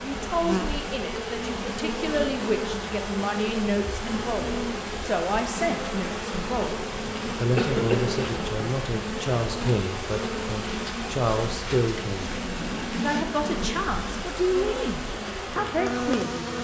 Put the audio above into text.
You told me in it that you particularly wished to get money in notes and gold, so I sent notes and gold. The letter bore the signature not of Charles King, but of Charles Still King. And I have got a chance? What do you mean? How very queer!